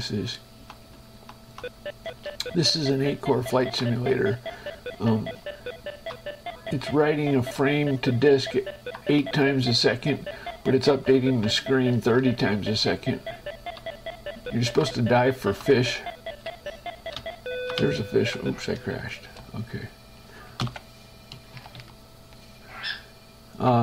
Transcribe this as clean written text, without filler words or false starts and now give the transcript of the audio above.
This is an 8-core flight simulator. It's writing a frame to disk 8 times a second, but it's updating the screen 30 times a second. You're supposed to dive for fish. There's a fish. Oops, I crashed. Okay.